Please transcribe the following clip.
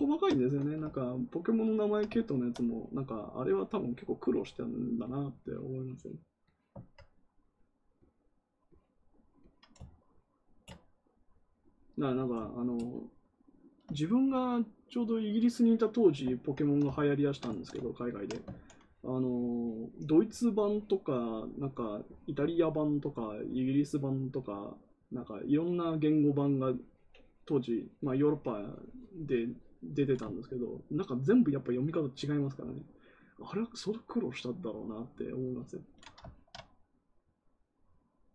細かいんですよね。なんか、ポケモンの名前系統のやつも、なんか、あれは多分結構苦労してるんだなって思いますよね。なんか、自分がちょうどイギリスにいた当時、ポケモンが流行りだしたんですけど、海外で。ドイツ版とか、なんか、イタリア版とか、イギリス版とか、なんか、いろんな言語版が当時、まあ、ヨーロッパで出てたんですけど、なんか全部やっぱ読み方違いますからね。あれは相当苦労したんだろうなって思いますよ。